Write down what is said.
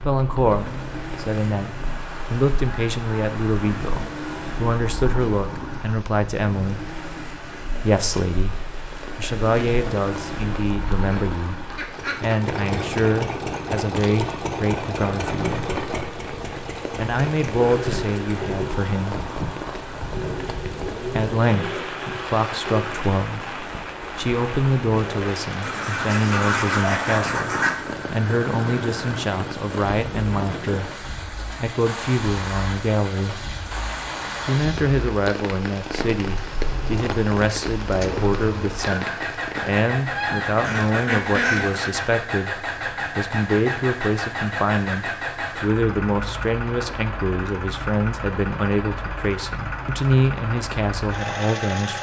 "Valancourt," said Annette, who looked impatiently at Ludovico, who understood her look, and replied to Emily, "Yes, lady, the Chevalier does, indeed, remember you, and, I am sure, has a very great regard for you; and I made bold to say you had for him." At length the clock struck 12. She opened the door to listen, if any noise was in the castle, and heard only distant shouts of riot and laughter echoed feebly along the gallery. Soon after his arrival in that city, he had been arrested by an order of the Senate, and, without knowing of what he was suspected, was conveyed to a place of confinement, whither the most strenuous enquiries of his friends had been unable to trace him. Montoni and his castle had all vanished